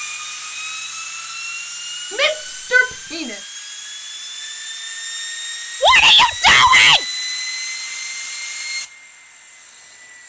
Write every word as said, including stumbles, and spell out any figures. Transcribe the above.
Mister Penis! What are you doing?!